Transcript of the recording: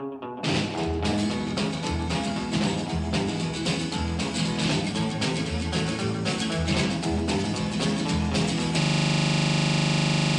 (no speech)